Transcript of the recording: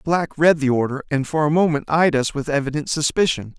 Black read the order and for a moment eyed us with evident suspicion.